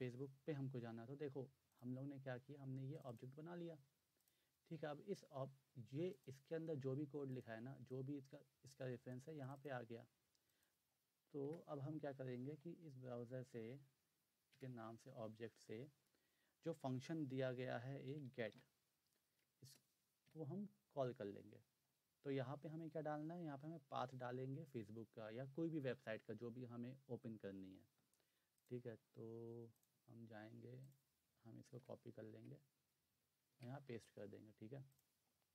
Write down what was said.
Facebook पे हमको जाना। तो देखो हम लोग ने क्या किया, हमने ये ऑब्जेक्ट बना लिया, ठीक है। अब ये इसके अंदर जो भी कोड लिखा है ना, जो भी इसका रेफरेंस है यहाँ पे आ गया। तो अब हम क्या करेंगे कि इस ब्राउज़र से के नाम से ऑब्जेक्ट से जो फंक्शन दिया गया है एक गेट, इसको हम कॉल कर लेंगे। तो यहाँ पे हमें क्या डालना है, यहाँ पे हमें पाथ डालेंगे फेसबुक का या कोई भी वेबसाइट का जो भी हमें ओपन करनी है, ठीक है। तो हम जाएंगे, हम इसको कॉपी कर लेंगे, यहाँ पेस्ट कर देंगे, ठीक है।